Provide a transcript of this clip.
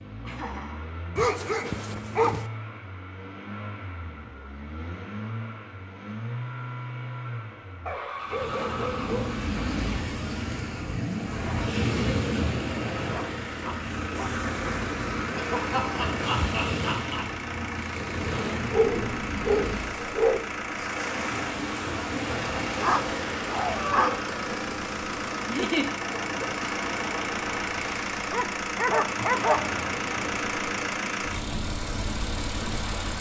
(no speech)